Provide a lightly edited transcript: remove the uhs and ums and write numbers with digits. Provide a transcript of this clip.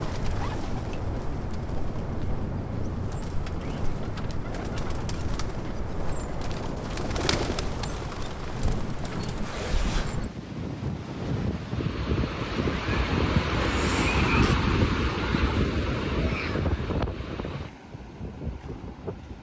(no speech)